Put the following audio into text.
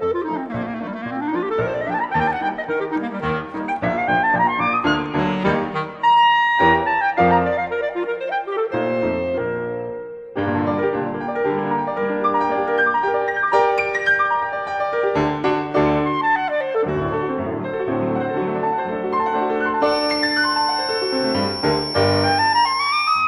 (no speech)